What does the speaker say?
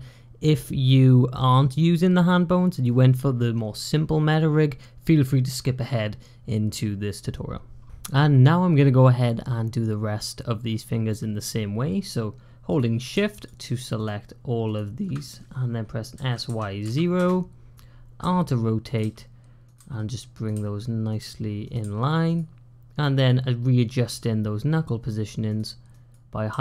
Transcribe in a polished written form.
If you aren't using the hand bones and you went for the more simple meta rig, feel free to skip ahead into this tutorial. And now I'm going to go ahead and do the rest of these fingers in the same way. So holding shift to select all of these and then pressing SY0, R to rotate and just bring those nicely in line. And then readjusting those knuckle positionings by